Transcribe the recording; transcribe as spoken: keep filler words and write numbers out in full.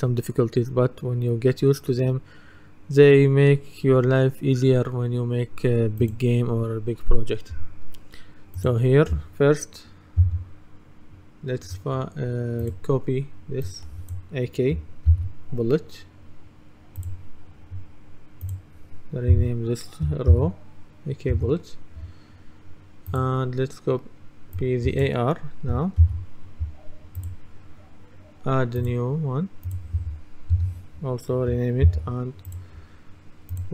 some difficulties, but when you get used to them, they make your life easier when you make a big game or a big project. So here, first, let's uh, copy this A K bullet, rename this row A K bullet, and let's copy the A R now, add a new one, also rename it and